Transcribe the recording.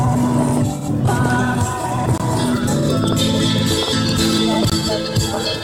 (no speech)